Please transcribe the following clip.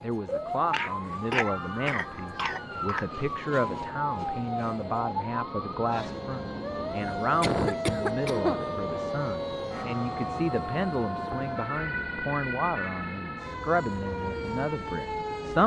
There was a clock on the middle of the mantelpiece with a picture of a town painted on the bottom half of the glass front, and a round place in the middle of it for the sun. And you could see the pendulum swing behind it, pouring water on it and scrubbing them with another brick.